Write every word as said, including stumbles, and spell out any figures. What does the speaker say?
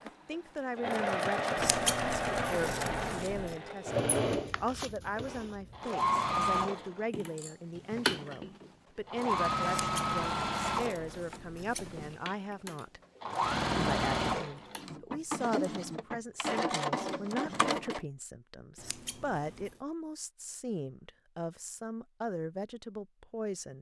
I think that I remember retrospects for alien testing. Also that I was on my face as I moved the regulator in the engine room. But any recollection of going upstairs or of coming up again, I have not. But we saw that his present symptoms were not atropine symptoms, but it almost seemed of some other vegetable poison